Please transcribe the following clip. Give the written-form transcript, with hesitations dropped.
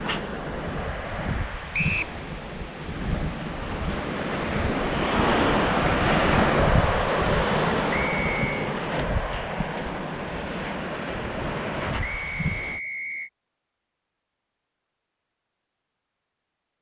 (no speech)